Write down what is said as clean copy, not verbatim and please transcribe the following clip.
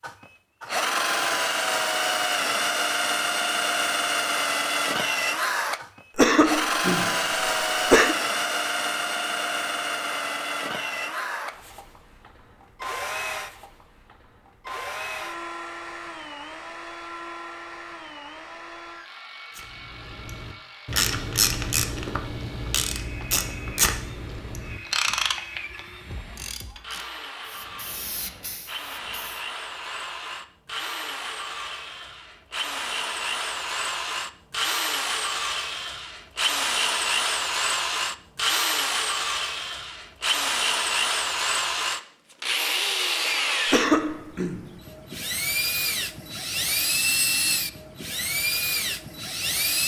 (no speech)